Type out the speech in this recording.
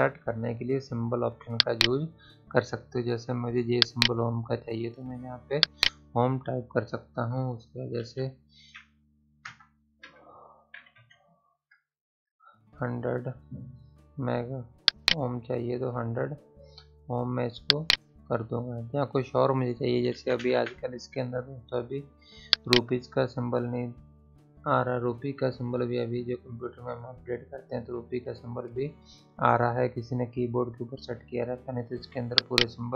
Set करने के लिए सिंबल ऑप्शन का यूज कर सकते हो। जैसे मुझे ये सिंबल होम का चाहिए तो मैं यहाँ पे होम टाइप कर सकता हूँ। उसकी वजह से 100 मेगा होम चाहिए तो 100 होम में इसको कर दूंगा। या कुछ और मुझे चाहिए, जैसे अभी आजकल इसके अंदर तो अभी रुपीज़ का सिंबल नहीं आ रहा, रुपी का सिंबल भी अभी जो कंप्यूटर में हम अपडेट करते हैं तो रुपी का सिंबल भी आ रहा है, किसी ने कीबोर्ड के ऊपर सेट किया रहता है, नहीं तो इसके अंदर पूरे सिंबल